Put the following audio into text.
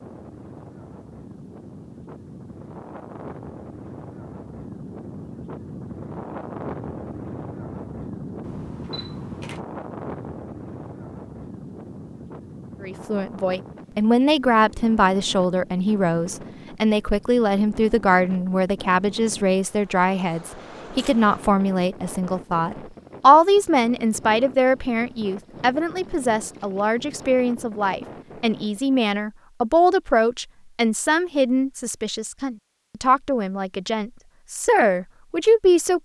Fluent voice. And when they grabbed him by the shoulder and he rose, and they quickly led him through the garden where the cabbages raised their dry heads, he could not formulate a single thought. All these men, in spite of their apparent youth, evidently possessed a large experience of life, an easy manner, a bold approach, and some hidden, suspicious cunning. He talked to him like a gent. "Sir, would you be so